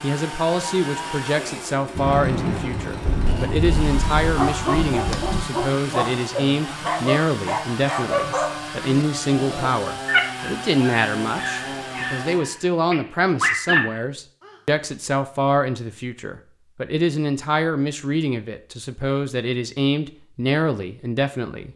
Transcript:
He has a policy which projects itself far into the future, but it is an entire misreading of it to suppose that it is aimed narrowly and definitely at any single power. But it didn't matter much, because they was still on the premises somewheres. Projects itself far into the future, but it is an entire misreading of it to suppose that it is aimed narrowly and definitely